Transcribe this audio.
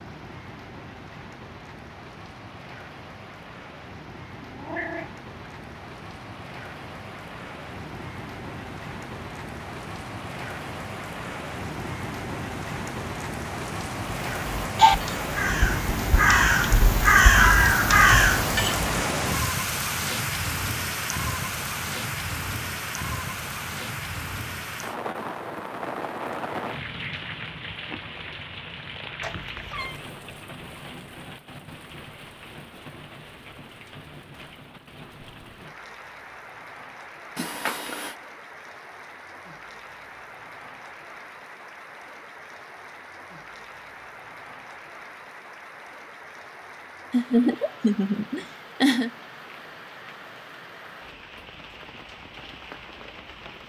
(no speech)